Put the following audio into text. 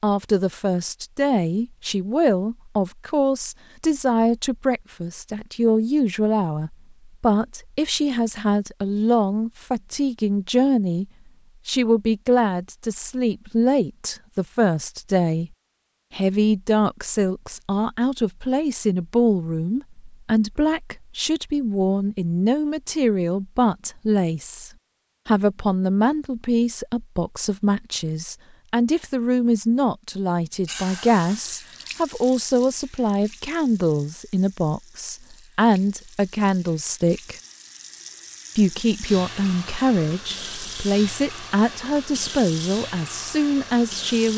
After the first day, she will, of course, desire to breakfast at your usual hour; but if she has had a long, fatiguing journey, she will be glad to sleep late the first day. Heavy dark silks are out of place in a ball room, and black should be worn in no material but lace. Have upon the mantelpiece a box of matches, and if the room is not lighted by gas, have also a supply of candles in a box, and a candlestick. If you keep your own carriage, place it at her disposal as soon as she arrives.